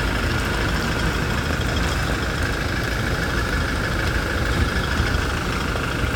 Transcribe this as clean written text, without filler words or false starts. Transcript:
(no speech)